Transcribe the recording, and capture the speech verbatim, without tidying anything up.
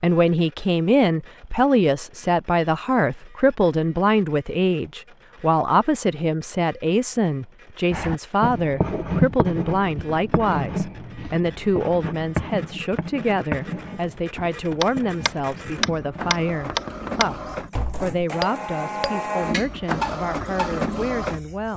and when he came in, Peleus sat by the hearth, crippled and blind with age, while opposite him sat Aeson, Jason's father, crippled and blind likewise. And the two old men's heads shook together as they tried to warm themselves before the fire. Klaus, for they robbed us, peaceful merchants, of our hard-earned wares and wealth.